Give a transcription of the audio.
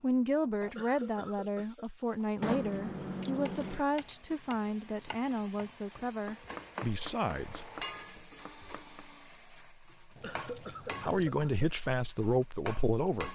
When Gilbert read that letter a fortnight later, he was surprised to find that Anna was so clever. Besides, how are you going to hitch fast the rope that will pull it over?